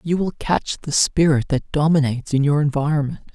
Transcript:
you will catch the spirit that dominates in your environment.